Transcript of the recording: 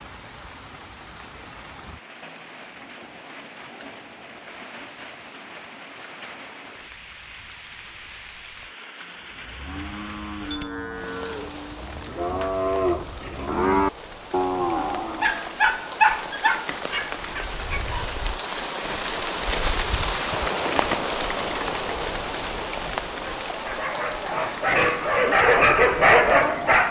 (no speech)